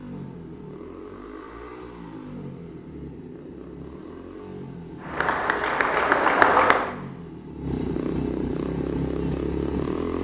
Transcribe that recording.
(no speech)